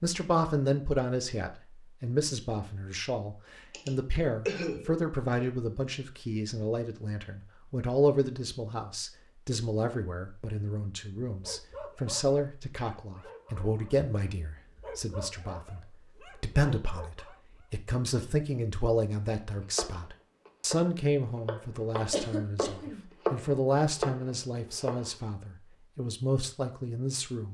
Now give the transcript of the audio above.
Mr. Boffin then put on his hat, and Mrs. Boffin her shawl, and the pair, further provided with a bunch of keys and a lighted lantern, went all over the dismal house, dismal everywhere but in their own 2 rooms, from cellar to cockloft. "And won't again, my dear," said Mr. Boffin. "Depend upon it, it comes of thinking and dwelling on that dark spot." Son came home for the last time in his life, and for the last time in his life saw his father. It was most likely in this room